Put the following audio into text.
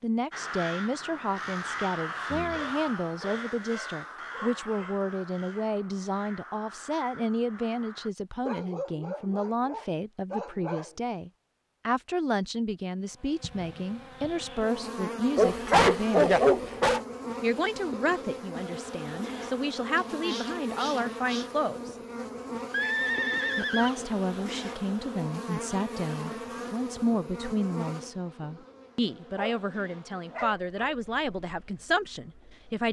The next day, Mr. Hawkins scattered flaring handbills over the district, which were worded in a way designed to offset any advantage his opponent had gained from the lawn fete of the previous day. After luncheon began the speech-making, interspersed with music and band. You're going to rough it, you understand, so we shall have to leave behind all our fine clothes. At last, however, she came to them and sat down, once more between them on the sofa. But I overheard him telling Father that I was liable to have consumption if I